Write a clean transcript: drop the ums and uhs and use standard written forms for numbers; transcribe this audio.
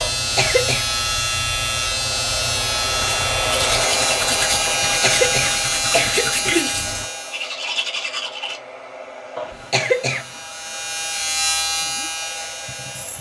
(no speech)